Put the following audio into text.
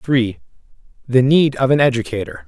3. The need of an educator.